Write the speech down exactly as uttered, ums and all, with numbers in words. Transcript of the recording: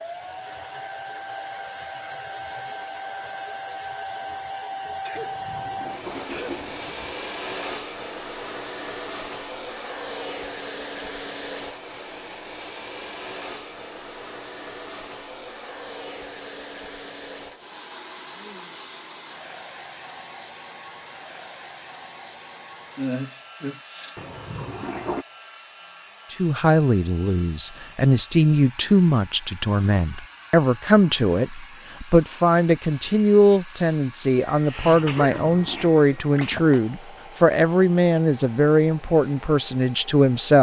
Too highly to lose, and esteem you too much to torment. Ever come to it, but find a continual tendency on the part of my own story to intrude, for every man is a very important personage to himself.